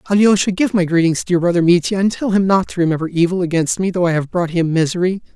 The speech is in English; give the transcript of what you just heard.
Alyosha, give my greetings to your brother Mitya and tell him not to remember evil against me, though I have brought him misery.